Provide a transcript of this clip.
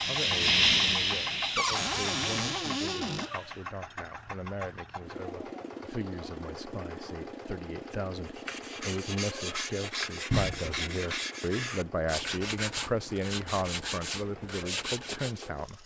Other areas in the US, but obviously one of the biggest parts we talked about when the matchmaking was over. The figures of my spy say 38,000, and we can mostly scale to 5,000 here. Led by Ashby, began to press the enemy Han in front of a little village called Turntown.